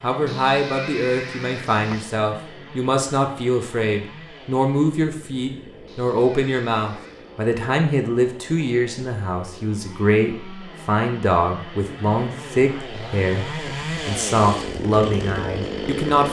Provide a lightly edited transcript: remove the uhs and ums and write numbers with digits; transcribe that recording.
However high above the earth you might find yourself, you must not feel afraid, nor move your feet, nor open your mouth. By the time he had lived 2 years in the house, he was a great, fine dog with long, thick hair and soft, loving eyes. You cannot